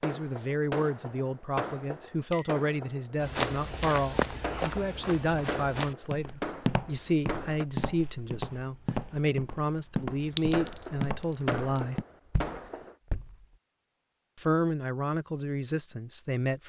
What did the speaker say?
These were the very words of the old profligate, who felt already that his death was not far off, and who actually died 5 months later. You see, I deceived him just now. I made him promise to believe me, and I told him a lie. Firm and ironical resistance, they met